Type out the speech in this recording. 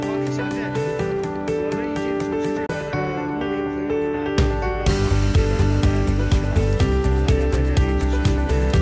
(no speech)